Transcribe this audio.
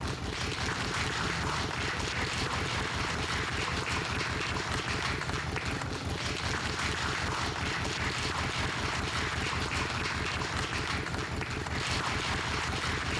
(no speech)